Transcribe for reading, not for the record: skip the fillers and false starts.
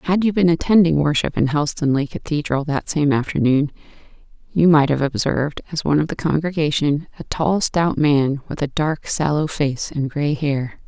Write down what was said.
Had you been attending worship in Helstonleigh Cathedral that same afternoon, you might have observed, as one of the congregation, a tall, stout man with a dark, sallow face and gray hair.